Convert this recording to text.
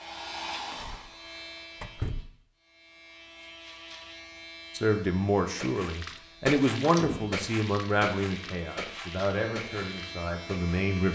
served him more surely, and it was wonderful to see him unraveling the chaos without ever turning aside from the main river